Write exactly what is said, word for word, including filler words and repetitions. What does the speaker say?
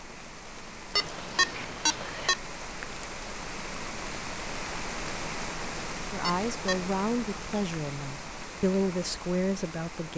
Her eyes grow round with pleasure in them, filling the squares about the